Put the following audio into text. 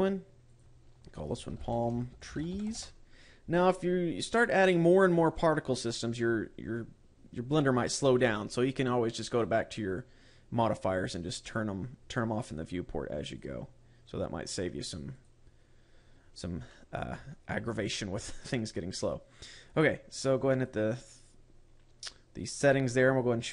Call this one palm trees. Now, if you start adding more and more particle systems, your Blender might slow down. So you can always just go back to your modifiers and just turn them off in the viewport as you go. So that might save you some aggravation with things getting slow. Okay, so go ahead and hit the settings there, and we'll go ahead and choose